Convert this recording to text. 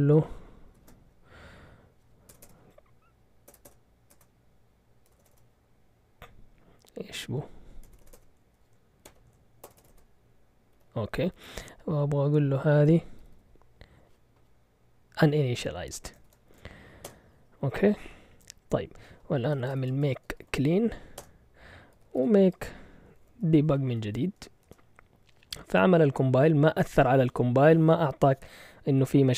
Low ايش بو اوكي، وابغى اقول له هذه uninitialized. اوكي طيب، والان نعمل make clean وmake debug من جديد. فعمل الكومبايل، ما اثر على الكومبايل، ما اعطاك انه في